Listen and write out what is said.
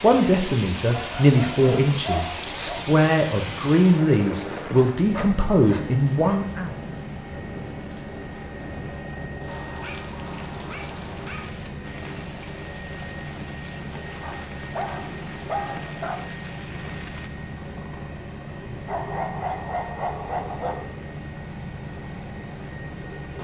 1 decimetre, nearly 4 inches, square of green leaves will decompose in 1 hour.